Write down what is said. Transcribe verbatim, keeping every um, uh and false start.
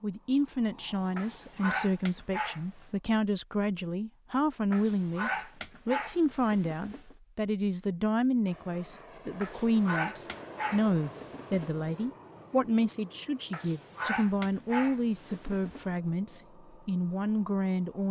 With infinite shyness and circumspection, the Countess gradually, half unwillingly, lets him find out that it is the diamond necklace that the Queen wants. "No," said the lady. What message should she give to combine all these superb fragments in one grand ornament?